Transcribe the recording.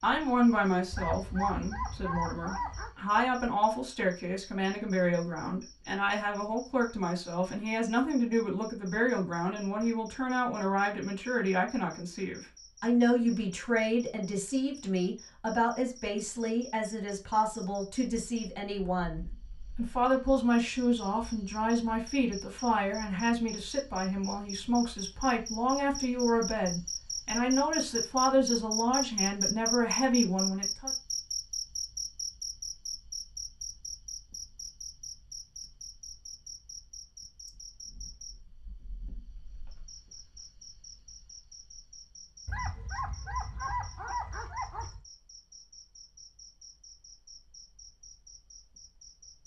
I'm one by myself, one, said Mortimer, high up an awful staircase commanding a burial ground, and I have a whole clerk to myself, and he has nothing to do but look at the burial ground, and what he will turn out when arrived at maturity I cannot conceive. I know you betrayed and deceived me about as basely as it is possible to deceive anyone. And Father pulls my shoes off and dries my feet at the fire and has me to sit by him while he smokes his pipe long after you were abed. And I notice that Father's is a large hand but never a heavy one when it touches.